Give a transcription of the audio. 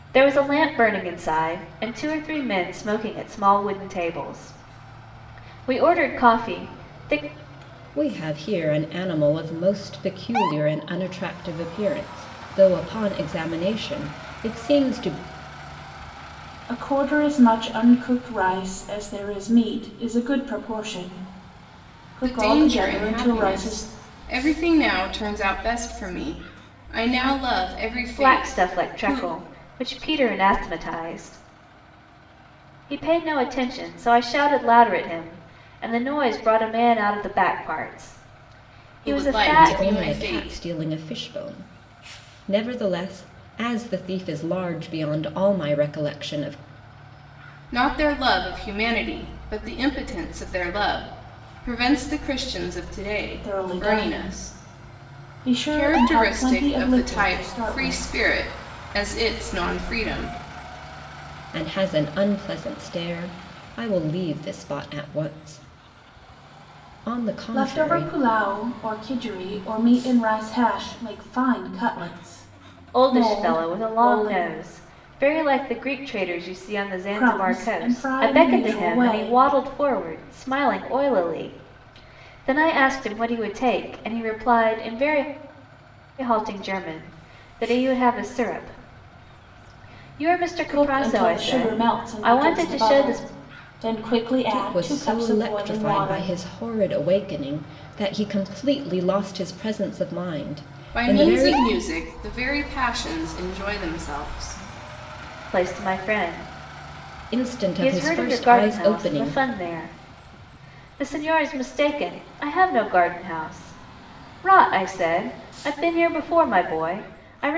There was a lamp burning inside, and 2 or 3 men smoking at small wooden tables. We ordered coffee. We have here an animal of most peculiar and unattractive appearance, though upon examination it seems to... A quarter as much uncooked rice as there is meat is a good proportion. Cook all together until rice is... Everything now turns out best for me. I now love every fate. Black stuff like treacle, which Peter anathematized. He paid no attention, so I shouted louder at him, and the noise brought a man out of the back parts. He was a fat... only a cat stealing a fishbone. Nevertheless, as the thief is large beyond all my recollection of... Not their love of humanity, but the impotence of their love, prevents the Christians of today from burning us. Be sure characteristic of the type free spirit as its non-freedom. And has an unpleasant stare, I will leave this spot at once. On the contrary... Leftover pulao, or kidgeri, or meat and rice hash make fine cutlets. Oldish fellow with a long nose, very like the Greek traders you see on the Zanzibar coast. I beckoned to him, and he waddled forward, smiling oilily. Then I asked him what he would take, and he replied in very halting German that he would have a syrup. You are Mr. Caprasso, I said. I wanted to show this... Then quickly add 2 cups of boiling water. Was so electrified by his horrid awakening that he completely lost his presence of mind. By means of music, the very passions enjoy themselves. Place to my friend. Instant of his first eyes opening. The fun there. The senor is mistaken. I have no garden house. Rot, I said. I've been here before, my boy.